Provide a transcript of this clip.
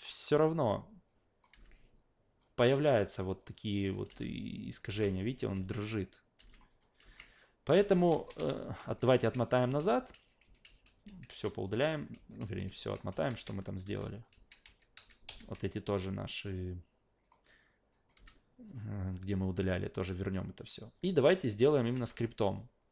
все равно появляются вот такие вот искажения. Видите, он дрожит. Поэтому давайте отмотаем назад. Все поудаляем. Вернее, все отмотаем, что мы там сделали. Вот эти тоже наши, где мы удаляли, тоже вернем это все. И давайте сделаем именно скриптом.